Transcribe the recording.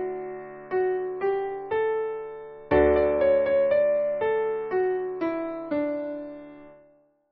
(no speech)